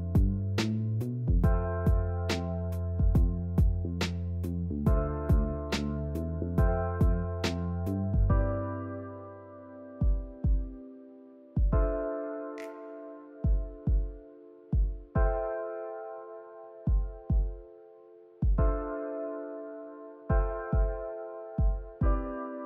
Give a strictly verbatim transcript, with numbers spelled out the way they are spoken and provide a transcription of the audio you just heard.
(no speech)